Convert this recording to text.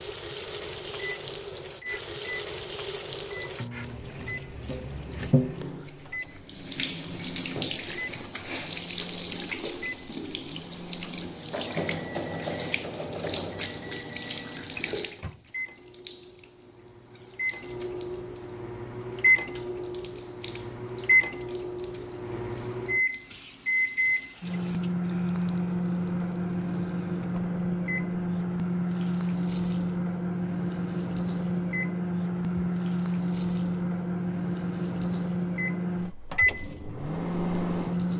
(no speech)